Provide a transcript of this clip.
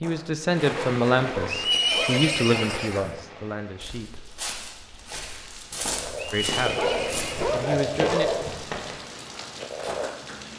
He was descended from Melampus, who used to live in Pylos, the land of sheep. Great house, and he was driven